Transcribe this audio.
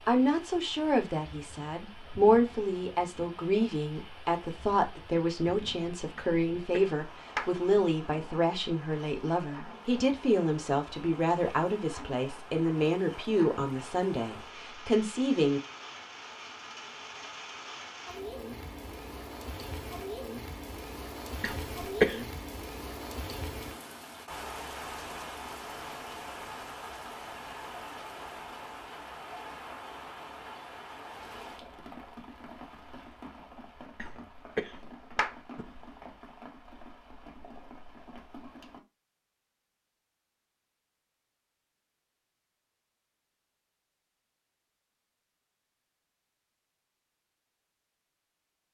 "I'm not so sure of that," he said, mournfully, as though grieving at the thought that there was no chance of currying favor with Lily by thrashing her late lover. He did feel himself to be rather out of his place in the Manor pew on the Sunday, conceiving